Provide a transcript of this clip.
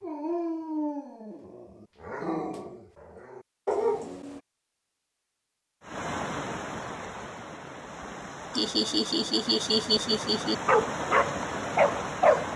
(no speech)